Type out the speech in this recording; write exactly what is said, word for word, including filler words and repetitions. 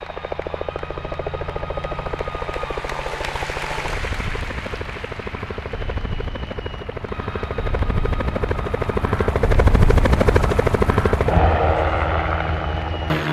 (no speech)